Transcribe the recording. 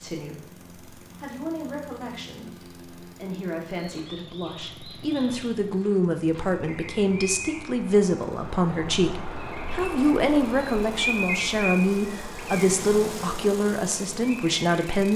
Continue. Have you any recollection? And here I fancied that a blush, even through the gloom of the apartment, became distinctly visible upon her cheek. Have you any recollection, mon cher ami, of this little ocular assistant which now depends